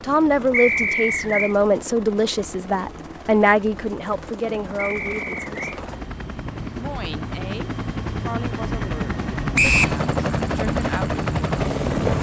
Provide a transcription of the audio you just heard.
Tom never lived to taste another moment so delicious as that, and Maggie couldn't help forgetting her own grievances. Moin, eh? Carly was alert, listening, driven out of the world.